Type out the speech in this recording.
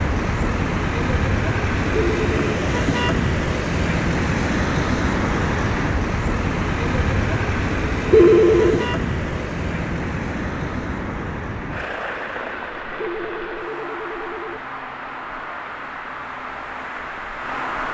(no speech)